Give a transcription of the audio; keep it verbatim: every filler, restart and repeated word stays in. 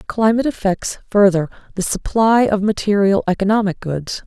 Climate affects, further, the supply of material economic goods.